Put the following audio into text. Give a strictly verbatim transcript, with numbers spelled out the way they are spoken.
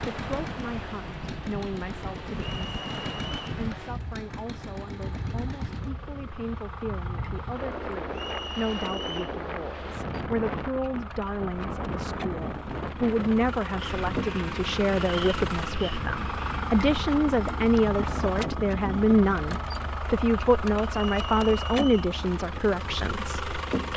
It broke my heart, knowing myself to be unsafe, and suffering also under the almost equally painful feelings the other three, no doubt weaker boys, were the curled darlings of the school, who would never have selected me to share their wickedness with them. Additions of any other sort there had been none. The few footnotes are my father's own additions or corrections.